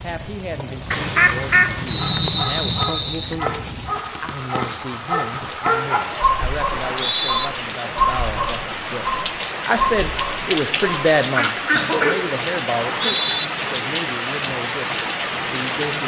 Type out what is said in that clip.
Happy hadn't been seen for more than a year, and that was comfortable for me. I didn't want to see him anymore. I reckon I wouldn't say nothing about the dollar I got the gift. I said it was pretty bad money. Maybe the hairball too, because maybe it wouldn't know the difference. So you go through